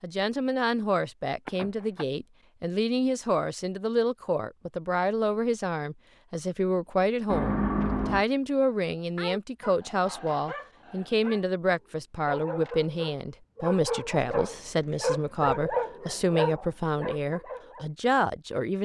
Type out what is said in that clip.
A gentleman on horseback came to the gate, and leading his horse into the little court with the bridle over his arm, as if he were quite at home, tied him to a ring in the empty coach-house wall, and came into the breakfast parlor, whip in hand. "Well, Mr. Traddles," said Mrs. Micawber, assuming a profound air, "a judge, or even